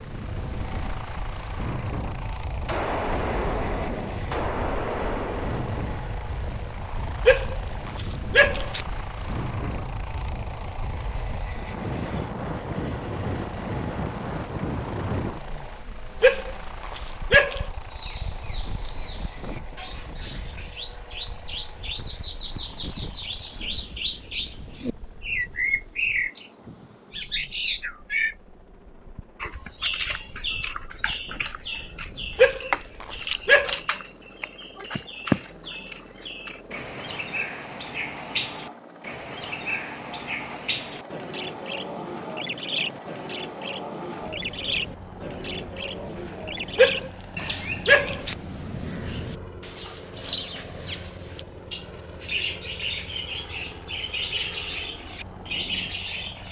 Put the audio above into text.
(no speech)